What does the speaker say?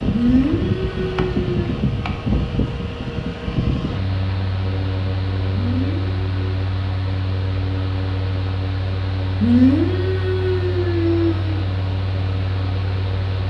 (no speech)